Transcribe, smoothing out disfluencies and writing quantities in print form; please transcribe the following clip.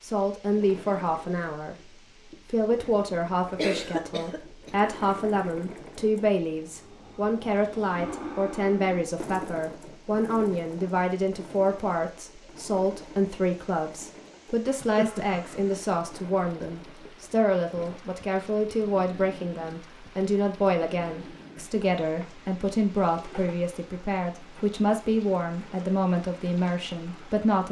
Salt and leave for half an hour. Fill with water half a fish kettle. Add half a lemon, 2 bay leaves, 1 carrot light or 10 berries of pepper, 1 onion divided into 4 parts, salt and 3 cloves. Put the sliced eggs in the sauce to warm them. Stir a little, but carefully to avoid breaking them, and do not boil again. Mix together and put in broth previously prepared, which must be warm at the moment of the immersion, but not